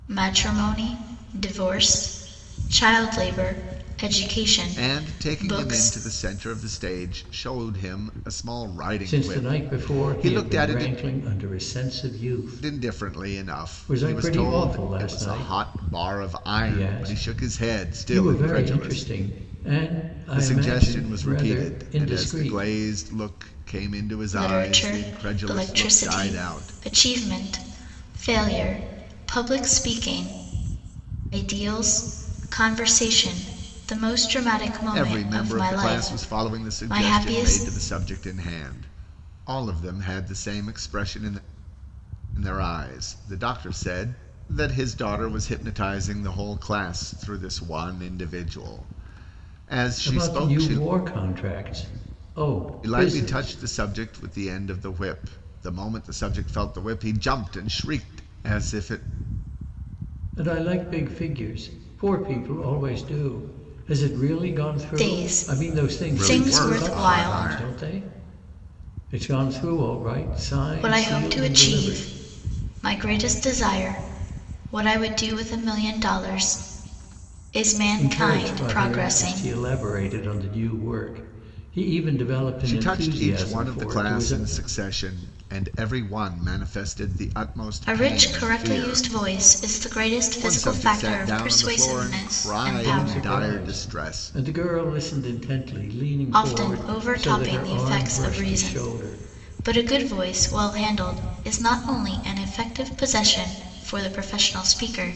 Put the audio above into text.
matrimony, divorce, child labor, education, and taking him into the center of the stage, showed him a small riding whip. Since the night before, he looked at it rankling under a sense of youth. Indifferently enough. Was I pretty awful last night? It was a hot bar of iron, but he shook his head, still incredulous. You were very interesting, and the suggestion was repeated, and as the glazed look came into his eyes, the incredulous look died out. Achievement, failure, public speaking, ideals, conversation. The most dramatic moment of my life. Every member of the class was following the suggestion made to the subject in hand. All of them had the same expression in their eyes. The doctor said that his daughter was hypnotizing the whole class through this one individual. As she spoke, the new war contracts. He lightly touched the subject with the end of the whip. The moment the subject felt the whip, he jumped and shrieked as if it... And I like big figures. Poor people always do. Has it really gone through? Days. I mean, those things worthwhile, don't they? It's gone through all right. Signed, what I hope to achieve, my greatest desire, what I would do with $1 million, is mankind progressing. He elaborated on the new work. He even developed an enthusiasm. She touched each one of the class in succession, and every one manifested the utmost pain. A rich, correctly used voice is the greatest physical factor of persuasiveness and power. In dire distress. And the girl listened intently, leaning forward, often overtopping the effects of reason. But a good voice, well handled, is not only an effective possession for the professional speaker,